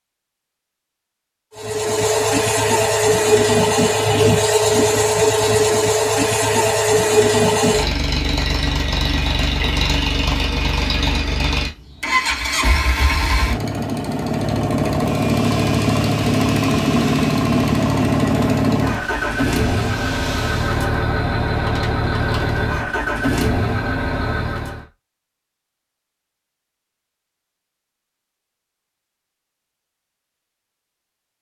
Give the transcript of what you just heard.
(no speech)